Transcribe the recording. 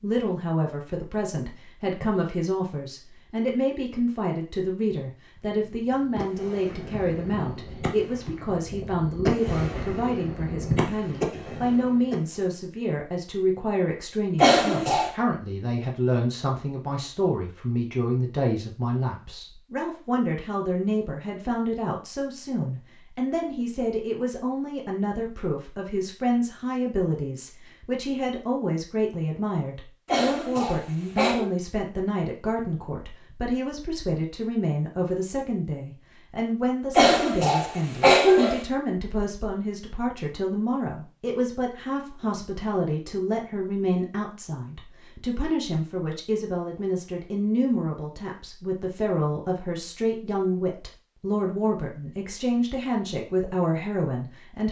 Little, however, for the present, had come of his offers, and it may be confided to the reader that if the young man delayed to carry them out, it was because he found the labour of providing for his companion by no means so severe as to require extraneous help. Apparently they had learned something of my story from me during the days of my lapse. Ralph wondered how their neighbour had found it out so soon, and then he said it was only another proof of his friend's high abilities, which he had always greatly admired. Lord Warburton not only spent the night at Gardencourt, but he was persuaded to remain over the second day, and when the second day was ended he determined to postpone his departure till the morrow. It was but half hospitality to let her remain outside, to punish him for which Isabel administered innumerable taps with the ferule of her straight young wit. Lord Warburton exchanged a handshake with our heroine, and